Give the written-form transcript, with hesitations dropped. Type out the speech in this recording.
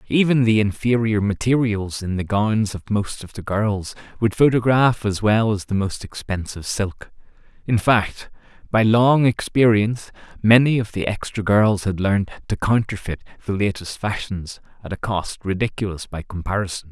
Even the inferior materials in the gowns of most of the girls would photograph as well as the most expensive silk. In fact, by long experience, many of the extra girls had learned to counterfeit the latest fashions at a cost ridiculous by comparison.